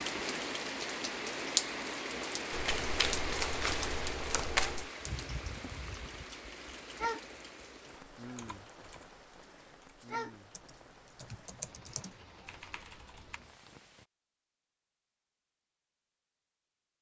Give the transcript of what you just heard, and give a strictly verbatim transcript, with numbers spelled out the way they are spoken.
Mm. Mm.